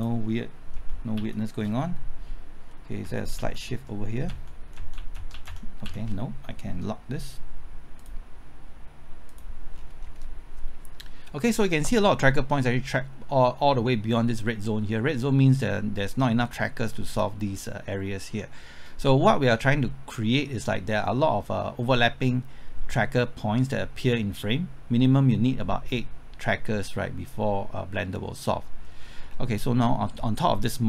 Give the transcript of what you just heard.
no weirdness going on. Okay, is there a slight shift over here? Okay, no, I can lock this. Okay, so you can see a lot of tracker points actually track all the way beyond this red zone here. Red zone means that there's not enough trackers to solve these areas here. So what we are trying to create is like there are a lot of overlapping tracker points that appear in frame. Minimum you need about 8 trackers, right, before Blender will solve. Okay, so now on top of this